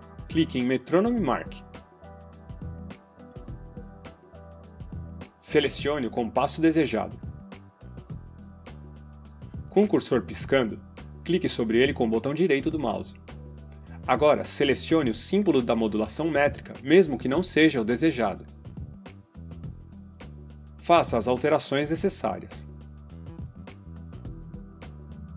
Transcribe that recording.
clique em Metronome Mark. Selecione o compasso desejado. Com o cursor piscando, clique sobre ele com o botão direito do mouse. Agora, selecione o símbolo da modulação métrica, mesmo que não seja o desejado. Faça as alterações necessárias.